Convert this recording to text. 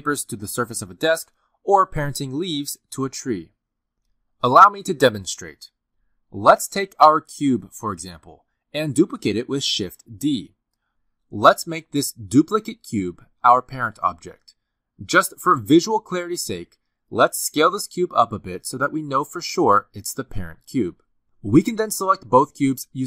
papers to the surface of a desk, or parenting leaves to a tree. Allow me to demonstrate. Let's take our cube, for example, and duplicate it with Shift-D. Let's make this duplicate cube our parent object. Just for visual clarity's sake, let's scale this cube up a bit so that we know for sure it's the parent cube. We can then select both cubes using